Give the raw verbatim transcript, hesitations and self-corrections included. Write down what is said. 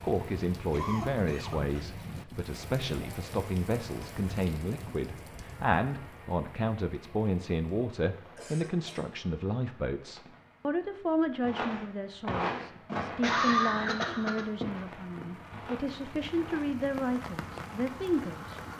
Cork is employed in various ways, but especially for stopping vessels containing liquid, and, on account of its buoyancy in water, in the construction of lifeboats. In order to form a judgment of their souls, steeped lives, murders, and refinement, it is sufficient to read their writers, their thinkers,